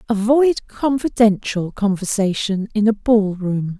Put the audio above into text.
Avoid confidential conversation in a ballroom.